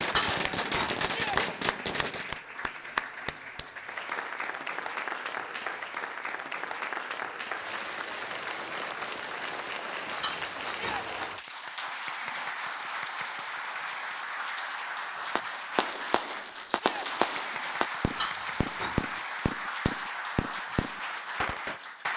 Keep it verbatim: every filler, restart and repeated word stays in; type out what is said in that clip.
(no speech)